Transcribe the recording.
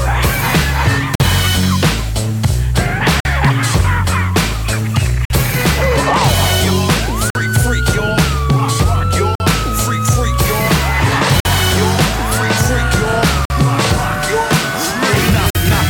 (no speech)